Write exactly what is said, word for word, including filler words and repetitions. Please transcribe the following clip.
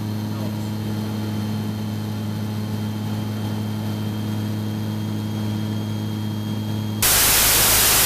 (no speech)